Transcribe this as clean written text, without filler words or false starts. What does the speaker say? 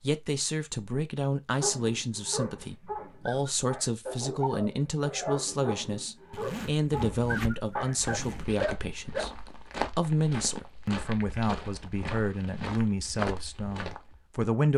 yet they serve to break down isolations of sympathy, all sorts of physical and intellectual sluggishness, and the development of unsocial preoccupations, of many sorts. From without was to be heard in that gloomy cell of stone, for the window